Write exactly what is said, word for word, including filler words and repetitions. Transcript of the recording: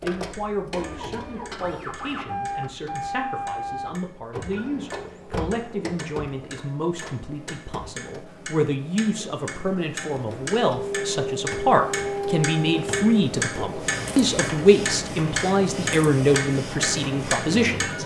They require both certain qualifications and certain sacrifices on the part of the user. Collective enjoyment is most completely possible, where the use of a permanent form of wealth, such as a park, can be made free to the public. The use of waste implies the error noted in the preceding propositions.